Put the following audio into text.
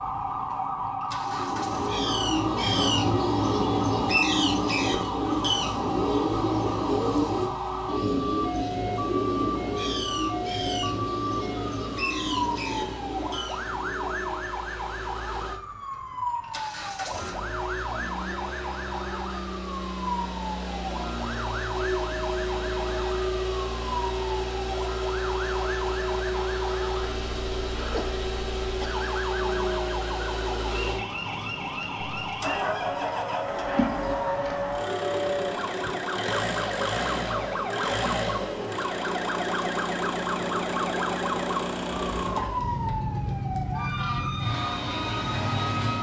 (no speech)